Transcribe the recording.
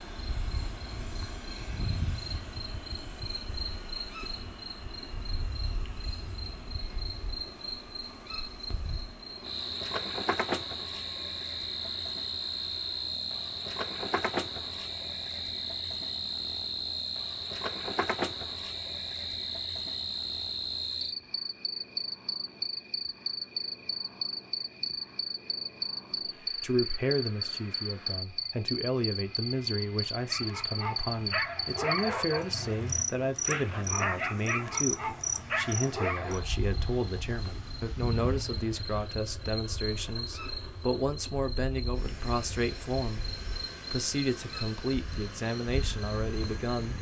To repair the mischief you have done, and to alleviate the misery which I see is coming upon you. It's only fair to say that I've given him an ultimatum too." She hinted at what she had told the chairman. He took no notice of these grotesque demonstrations, but once more bending over the prostrate form, proceeded to complete the examination already begun.